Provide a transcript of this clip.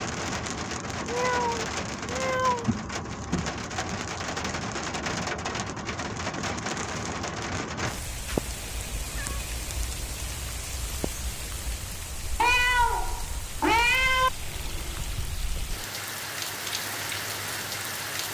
(no speech)